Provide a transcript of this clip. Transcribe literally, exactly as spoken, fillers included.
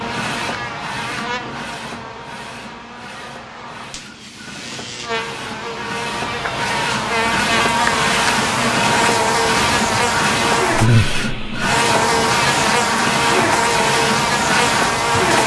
(no speech)